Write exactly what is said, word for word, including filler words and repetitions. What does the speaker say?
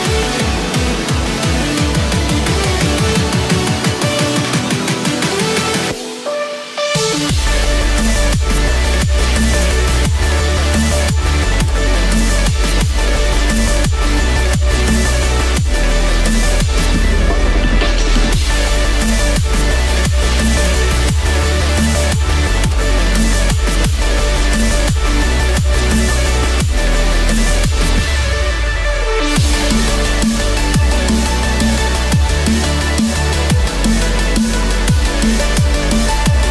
(no speech)